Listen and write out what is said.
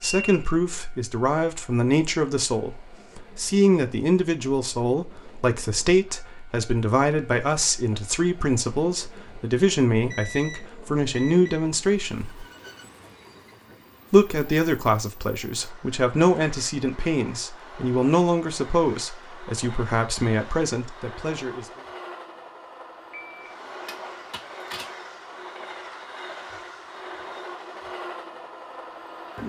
The second proof is derived from the nature of the soul, seeing that the individual soul, like the state, has been divided by us into 3 principles. The division may, I think, furnish a new demonstration. Look at the other class of pleasures, which have no antecedent pains, and you will no longer suppose, as you perhaps may at present, that pleasure is...